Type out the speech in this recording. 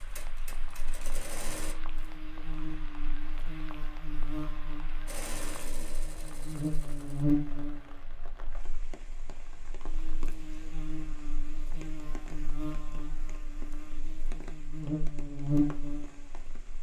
(no speech)